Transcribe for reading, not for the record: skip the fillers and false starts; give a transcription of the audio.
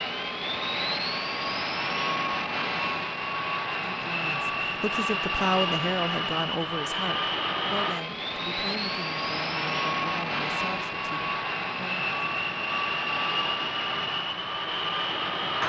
Looks as if the plow and the harrow had gone over his heart. Well then, to be plain with you, I want it myself, said Tito.